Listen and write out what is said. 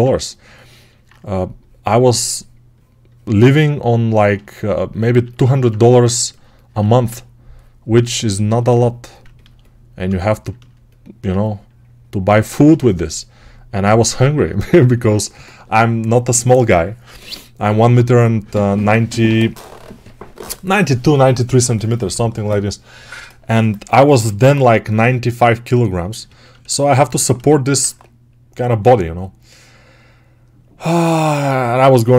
dollars. I was living on like maybe $200 a month, which is not a lot, and you have to, you know, to buy food with this. And I was hungry because I'm not a small guy. I'm 1 meter and 92, 93 centimeters, something like this. And I was then like 95 kilograms. So I have to support this kind of body, you know. And I was going